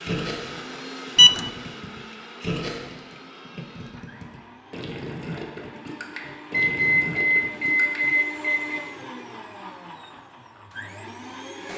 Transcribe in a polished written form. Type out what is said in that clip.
(no speech)